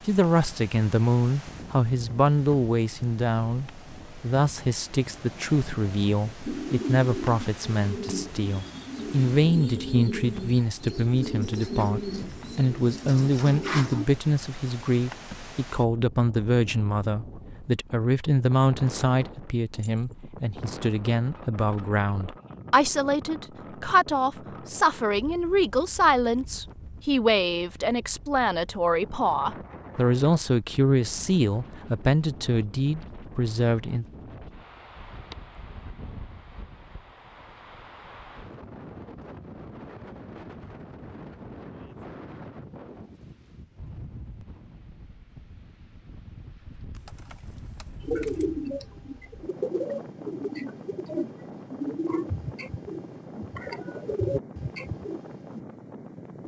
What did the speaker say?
See the rustic in the moon, how his bundle weighs him down; Thus his sticks the truth reveal, it never profits men to steal. In vain did he entreat Venus to permit him to depart, and it was only when in the bitterness of his grief he called upon the Virgin Mother, that a rift in the mountain side appeared to him, and he stood again above ground. Isolated, cut off, suffering in regal silence. He waved an explanatory paw. There is also a curious seal appended to a deed preserved in